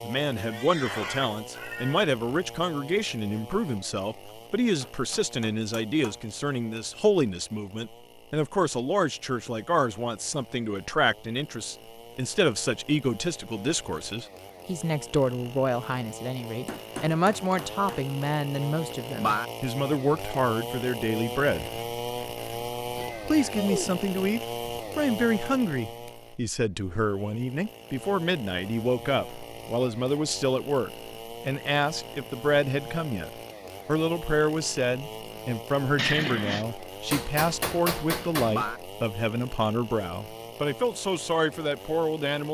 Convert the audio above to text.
The man had wonderful talents and might have a rich congregation and improve himself, but he is persistent in his ideas concerning this holiness movement. And of course, a large church like ours wants something to attract and interest instead of such egotistical discourses. He's next door to a royal highness at any rate, and a much more topping man than most of them. His mother worked hard for their daily bread. "Please give me something to eat, for I am very hungry," he said to her one evening. Before midnight he woke up, while his mother was still at work, and asked if the bread had come yet. Her little prayer was said, and from her chamber now she passed forth with the light of heaven upon her brow. But I felt so sorry for that poor old animal.